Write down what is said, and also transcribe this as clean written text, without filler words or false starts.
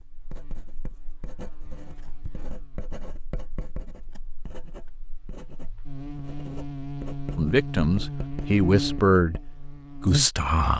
Victims, he whispered, "Gustav."